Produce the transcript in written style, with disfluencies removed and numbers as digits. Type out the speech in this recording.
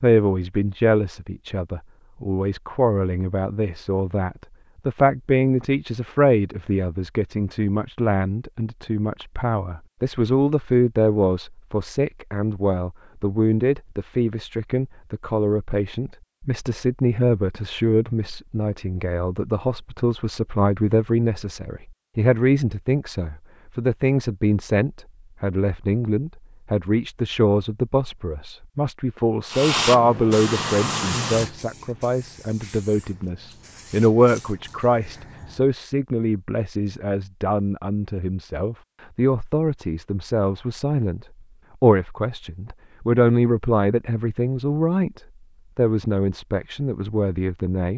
They have always been jealous of each other, always quarrelling about this or that, the fact being that each is afraid of the other's getting too much land and too much power. This was all the food there was for sick and well, the wounded, the fever-stricken, the cholera patient. Mr. Sidney Herbert assured Miss Nightingale that the hospitals were supplied with every necessary. He had reason to think so, for the things had been sent, had left England, had reached the shores of the Bosporus. Must we fall so far below the French in self-sacrifice and devotedness, in a work which Christ so signally blesses as done unto himself? The authorities themselves were silent, or if questioned, would only reply that everything was all right. There was no inspection that was worthy of the name.